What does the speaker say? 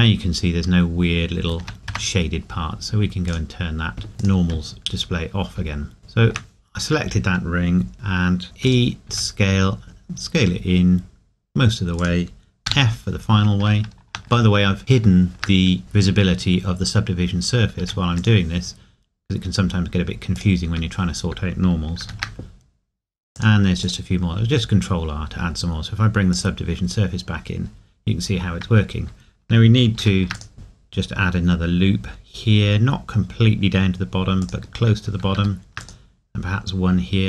Now you can see there's no weird little shaded part, so we can go and turn that normal display off again. So I selected that ring, and E to scale it in most of the way, F for the final way. By the way, I've hidden the visibility of the subdivision surface while I'm doing this, because it can sometimes get a bit confusing when you're trying to sort out normals. And there's just a few more. Just Control R to add some more. So if I bring the subdivision surface back in, you can see how it's working. Now we need to just add another loop here, not completely down to the bottom, but close to the bottom, and perhaps one here.